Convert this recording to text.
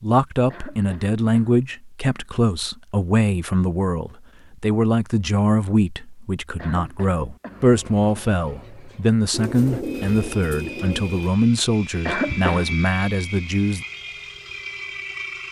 Locked up in a dead language, kept close, away from the world, they were like the jar of wheat which could not grow. First wall fell, then the second and the third, until the Roman soldiers, now as mad as the Jews